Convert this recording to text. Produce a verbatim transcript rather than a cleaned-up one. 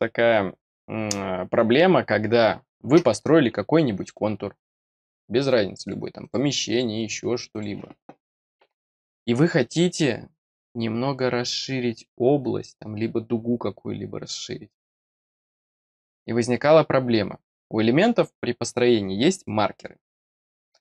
такая м, проблема, когда вы построили какой-нибудь контур, без разницы любой, там, помещение, еще что-либо. И вы хотите немного расширить область, там, либо дугу какую-либо расширить. И возникала проблема. У элементов при построении есть маркеры.